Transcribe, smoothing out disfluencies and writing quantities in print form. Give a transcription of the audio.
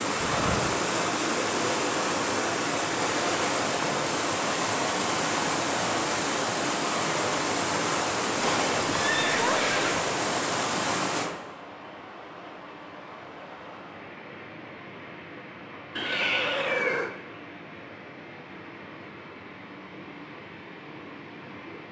(no speech)